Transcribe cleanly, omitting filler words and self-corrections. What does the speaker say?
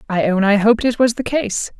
I own I hoped it was the case.